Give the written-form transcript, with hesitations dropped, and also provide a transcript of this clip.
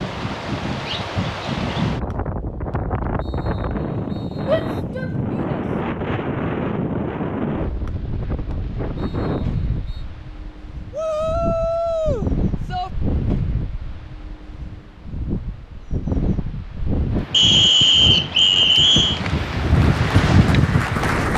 (no speech)